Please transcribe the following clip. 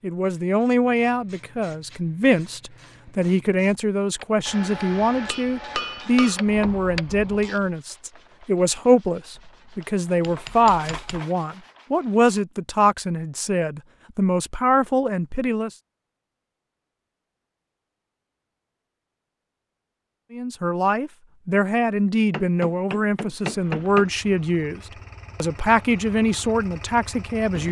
It was the only way out because, convinced that he could answer those questions if he wanted to, these men were in deadly earnest. It was hopeless because they were 5-1. What was it the Toxin had said? The most powerful and pitiless her life? There had indeed been no overemphasis in the words she had used. As a package of any sort in the taxicab as you